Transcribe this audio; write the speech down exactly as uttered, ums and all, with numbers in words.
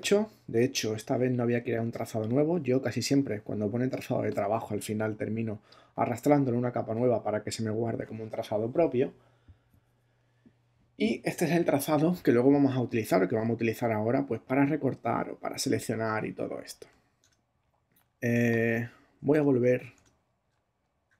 hecho, de hecho, esta vez no había creado un trazado nuevo. Yo casi siempre, cuando pone trazado de trabajo, al final termino arrastrándolo en una capa nueva para que se me guarde como un trazado propio. Y este es el trazado que luego vamos a utilizar, o que vamos a utilizar ahora, pues para recortar o para seleccionar y todo esto. Eh, voy a volver